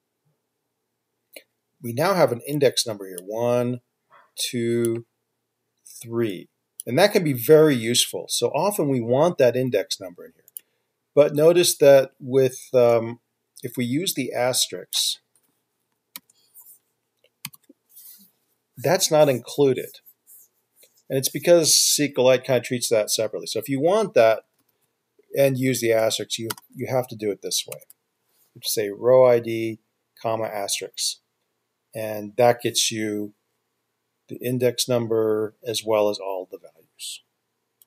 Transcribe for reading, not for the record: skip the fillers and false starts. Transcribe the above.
We now have an index number here, 1, 2, 3. And that can be very useful. So often we want that index number in here. But notice that with if we use the asterisk, that's not included. And it's because SQLite kind of treats that separately. So if you want that and use the asterisk, you have to do it this way. You say row ID, comma, asterisk. And that gets you the index number as well as all the values.